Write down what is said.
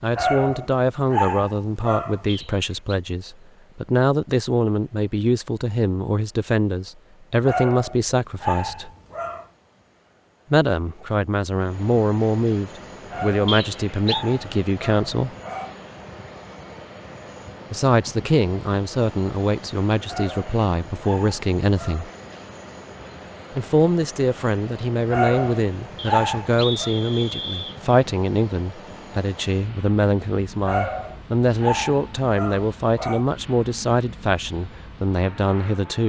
I had sworn to die of hunger rather than part with these precious pledges, but now that this ornament may be useful to him or his defenders, everything must be sacrificed. Madame, cried Mazarin, more and more moved, will your majesty permit me to give you counsel? Besides, the king, I am certain, awaits your majesty's reply before risking anything. Inform this dear friend that he may remain within, that I shall go and see him immediately. Fighting in England, added she, with a melancholy smile, and that in a short time they will fight in a much more decided fashion than they have done hitherto.